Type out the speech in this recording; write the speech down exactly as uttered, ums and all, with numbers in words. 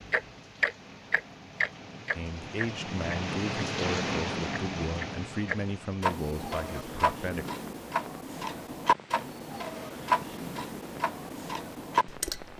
An aged man gave his oracles with goodwill and freed many from their woes by his prophetic.